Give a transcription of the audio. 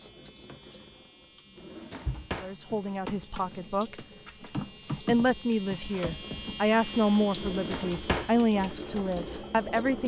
Holding out his pocketbook. And let me live here. I ask no more for liberty. I only ask to live. Have everything